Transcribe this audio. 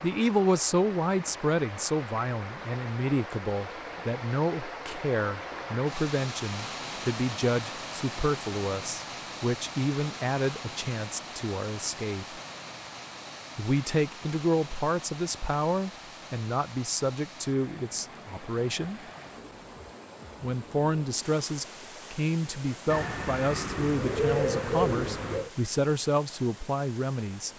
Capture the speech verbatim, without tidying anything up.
The evil was so widespreading, so violent and immedicable, that no care, no prevention could be judged superfluous, which even added a chance to our escape. If we take integral parts of this power, and not be subject to its operation, when foreign distresses came to be felt by us through the channels of commerce, we set ourselves to apply remedies